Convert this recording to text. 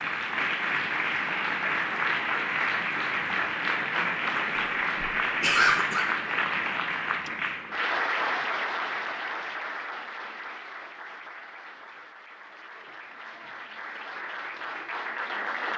(no speech)